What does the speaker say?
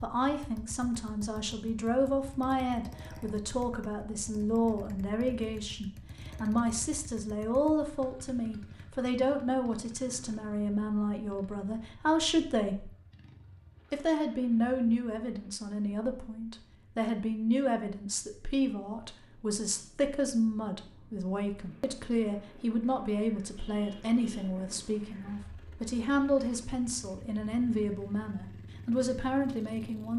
For I think sometimes I shall be drove off my head with the talk about this law and irrigation, and my sisters lay all the fault to me, for they don't know what it is to marry a man like your brother. How should they? If there had been no new evidence on any other point, there had been new evidence that Pivart was as thick as mud with Wakem. It's clear he would not be able to play at anything worth speaking of, but he handled his pencil in an enviable manner, and was apparently making one